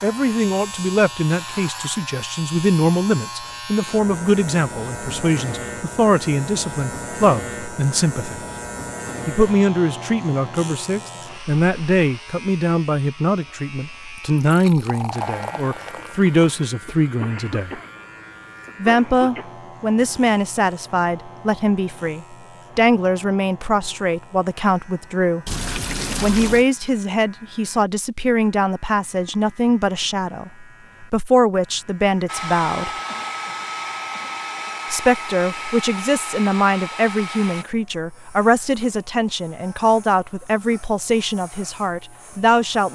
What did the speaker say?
Everything ought to be left in that case to suggestions within normal limits, in the form of good example and persuasions, authority and discipline, love and sympathy. He put me under his treatment October 6th, and that day cut me down by hypnotic treatment to 9 grains a day, or 3 doses of 3 grains a day. Vampa, when this man is satisfied, let him be free. Danglars remained prostrate while the Count withdrew. When he raised his head, he saw disappearing down the passage nothing but a shadow, before which the bandits bowed. Spectre, which exists in the mind of every human creature, arrested his attention and called out with every pulsation of his heart, "Thou shalt